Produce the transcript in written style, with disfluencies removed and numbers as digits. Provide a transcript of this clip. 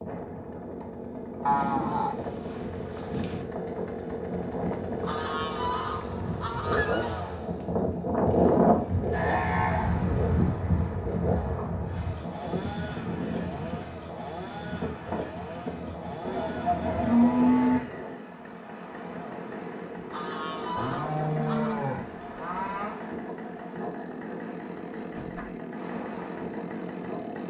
(no speech)